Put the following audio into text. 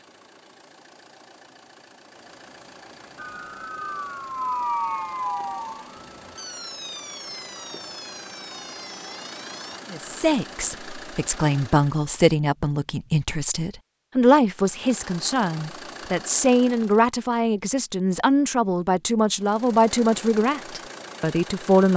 "Sakes!" exclaimed Bungle, sitting up and looking interested. And life was his concern, that sane and gratifying existence untroubled by too much love or by too much regret, ready to fall in